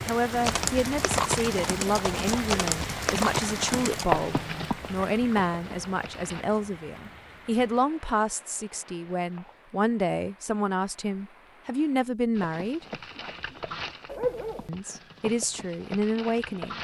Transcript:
However, he had never succeeded in loving any woman as much as a tulip bulb, nor any man as much as an Elzevir. He had long passed 60 when, one day, someone asked him, "Have you never been married?" It is true, in an awakening.